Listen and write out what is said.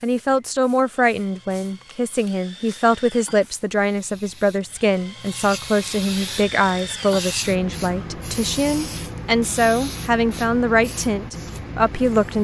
and he felt still more frightened when, kissing him, he felt with his lips the dryness of his brother's skin and saw close to him his big eyes full of a strange light. Titian? And so, having found the right tint, up he looked and